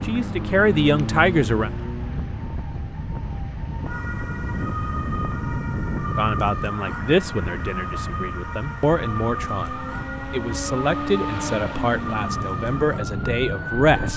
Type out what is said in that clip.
She used to carry the young tigers around. Gone about them like this when their dinner disagreed with them. More and more trying. It was selected and set apart last November as a day of rest